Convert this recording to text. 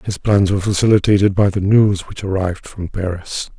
His plans were facilitated by the news which arrived from Paris.